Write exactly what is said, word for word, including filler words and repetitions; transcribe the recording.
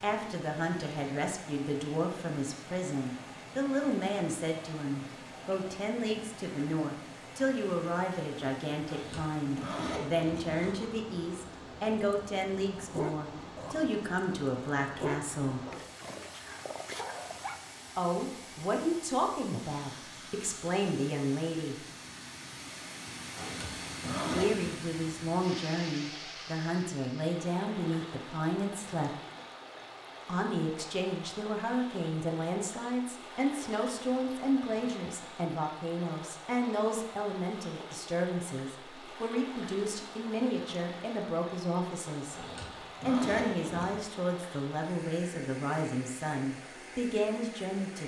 After the hunter had rescued the dwarf from his prison, the little man said to him, "Go ten leagues to the north, till you arrive at a gigantic pine. Then turn to the east, and go ten leagues more, till you come to a black castle." "Oh, what are you talking about?" exclaimed the young lady. Wearied with his long journey, the hunter lay down beneath the pine and slept. On the exchange there were hurricanes and landslides and snowstorms and glaciers and volcanoes, and those elemental disturbances were reproduced in miniature in the broker's offices. And turning his eyes towards the level rays of the rising sun, began his journey to